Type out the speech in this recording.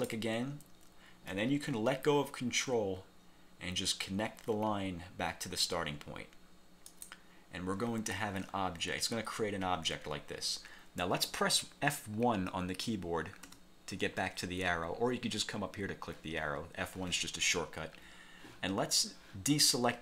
click again, and then you can let go of control and just connect the line back to the starting point. And we're going to have an object. It's going to create an object like this. Now let's press F1 on the keyboard to get back to the arrow, or you could just come up here to click the arrow. F1 is just a shortcut. And let's deselect